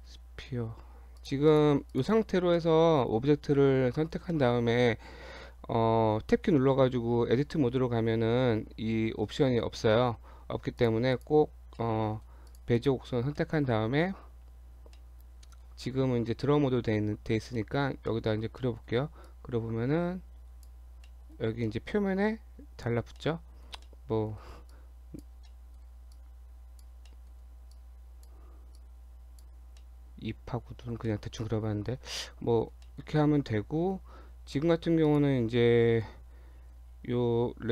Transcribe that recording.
스피어. 지금 이 상태로 해서 오브젝트를 선택한 다음에 탭키 눌러 가지고 에디트 모드로 가면은 이 옵션이 없기 때문에 꼭 베지어 곡선 선택한 다음에 지금은 이제 드로우 모드 돼 있으니까 여기다 이제 그려볼게요. 그려보면은 여기 이제 표면에 달라붙죠. 뭐 잎하고는 그냥 대충 그려봤는데 뭐 이렇게 하면 되고, 지금 같은 경우는 이제 요